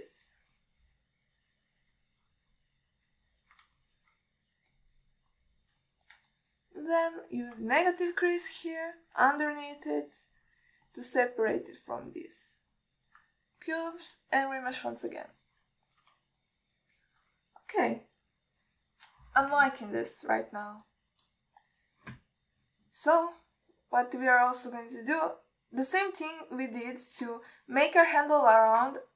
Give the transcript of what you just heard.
Then use negative crease here underneath it to separate it from these cubes and remesh once again. Okay, I'm liking this right now. So what we are also going to do, the same thing we did to make our handle around